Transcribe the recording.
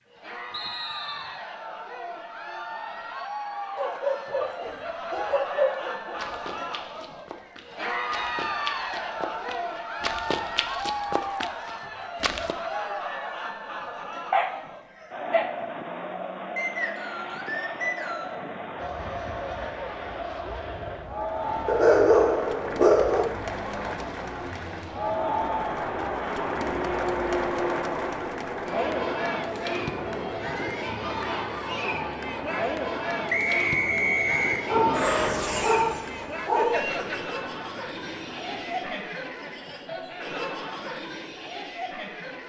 (no speech)